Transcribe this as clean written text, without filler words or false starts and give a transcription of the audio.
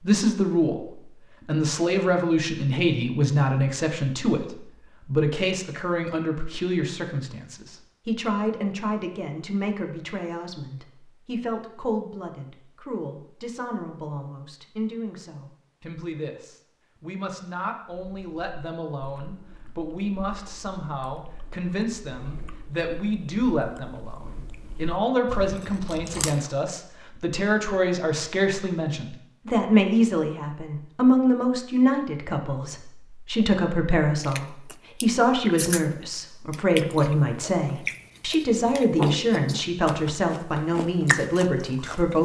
This is the rule, and the slave revolution in Haiti was not an exception to it, but a case occurring under peculiar circumstances. He tried and tried again to make her betray Osmond. He felt cold-blooded, cruel, dishonorable almost, in doing so. Simply this: we must not only let them alone, but we must somehow convince them that we do let them alone. In all their present complaints against us, the territories are scarcely mentioned. That may easily happen among the most united couples. She took up her parasol. He saw she was nervous, afraid of what he might say. She desired the assurance she felt herself by no means at liberty to provoke